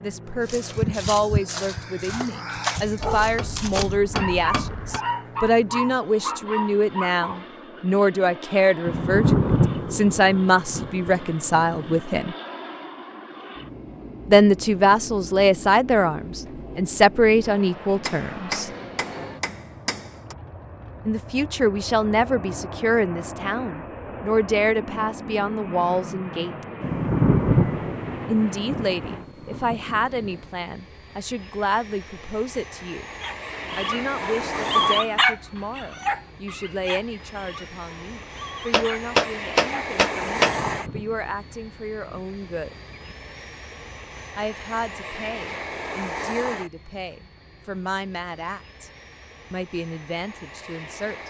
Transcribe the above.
This purpose would have always lurked within me, as a fire smolders in the ashes. But I do not wish to renew it now, nor do I care to refer to it, since I must be reconciled with him." Then the two vassals lay aside their arms and separate on equal terms. "In the future we shall never be secure in this town, nor dare to pass beyond the walls and gate." "Indeed, lady, if I had any plan, I should gladly propose it to you. I do not wish that the day after tomorrow you should lay any charge upon me, for you are not doing anything for me, but you are acting for your own good. I have had to pay, and dearly to pay, for my mad act. Might be an advantage to insert,